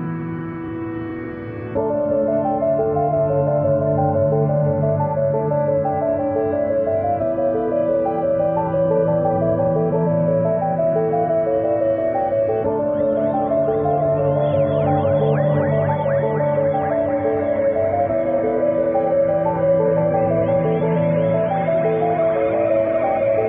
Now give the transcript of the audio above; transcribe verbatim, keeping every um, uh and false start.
(no speech)